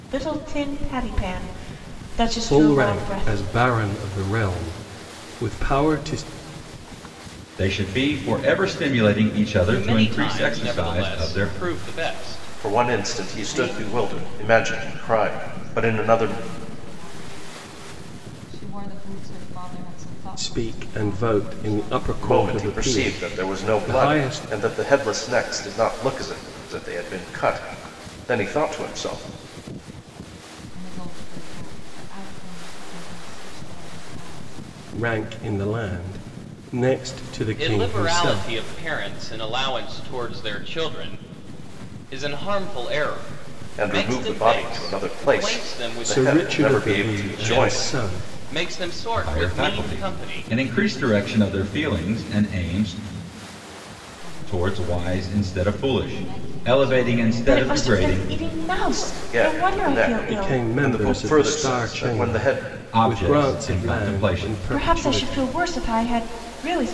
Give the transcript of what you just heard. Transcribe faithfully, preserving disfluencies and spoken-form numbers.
Little tin patty pan. Duchess full rank as Baron of the realm, with power to... They should be forever stimulating each other to increase exercise of their... prove the best. For one instant he stood bewildered, imagining crying, but in another... She wore the boots her father had so thought. Speak and vote in the upper court of appeal. He perceived that there was no blood, highest... and that the headless necks did not look as if that they had been cut. Then he thought to himself, rank in the land, next to the king himself. Illiberality of parents and allowance towards their children is an harmful error. And remove the body to another place. Them with Sir the Richard never be able to join son. Makes them sort with mean company. An increased direction of their feelings and aims towards wise instead of foolish. Elevating instead of degrading. Eating mouse. Yeah, no wonder I feel ill. Became members of the Star Chamber when the head objects in contemplation. Perhaps I should feel worse if I had really